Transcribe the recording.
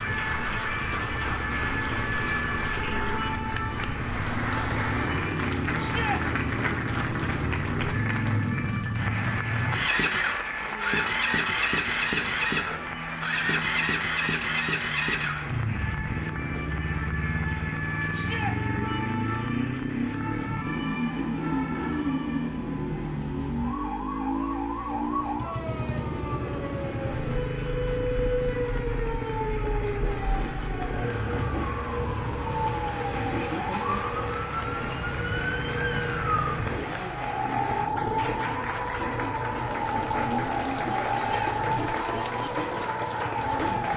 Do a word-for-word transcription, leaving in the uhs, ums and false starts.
(no speech)